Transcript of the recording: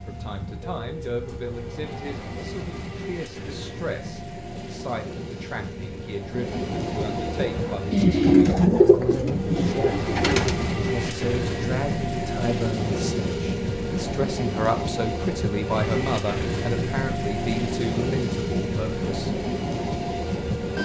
From time to time, D'Urberville exhibited a sort of fierce distress at the sight of the tramping he had driven to undertake by his necessary to drag the Tyburn with sledge, stressing her up so prettily by her mother had apparently been to lamentable purpose.